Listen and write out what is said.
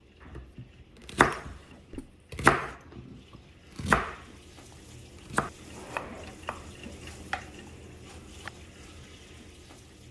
(no speech)